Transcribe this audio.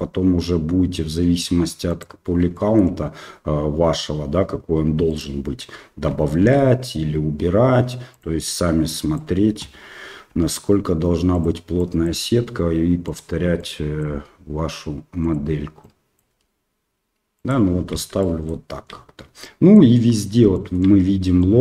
потом уже будете в зависимости от поликаунта вашего, да, какой он должен быть, добавлять или убирать, то есть сами смотреть, насколько должна быть плотная сетка, и повторять вашу модельку. Да, ну вот оставлю вот так как-то. Ну и везде вот мы видим